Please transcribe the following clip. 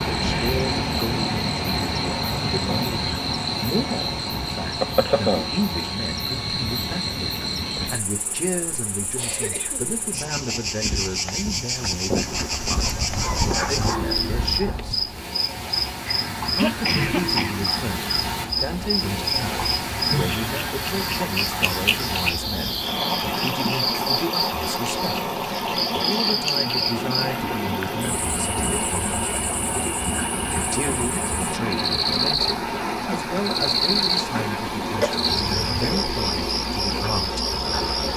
And with cheers and rejoicing, the little band of adventurers made their way back to their ships. After completing the return, Dante went to Paris, where he met the great promise followed the wise men, treating him with the utmost respect. But all the time he desired to be in the university of Cambridge. Materials and trade were prevented, as well as all the scientific instruments very fine to the art.